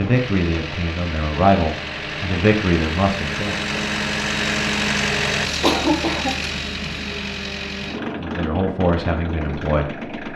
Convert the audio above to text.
The victory of the kingdom, their arrival, and the victory that must ensue. Their whole force having been employed.